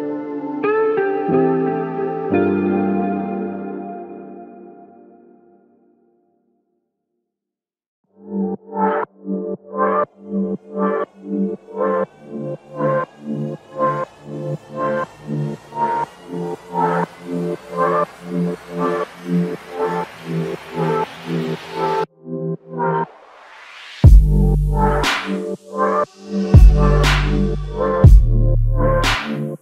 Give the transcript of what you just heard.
(no speech)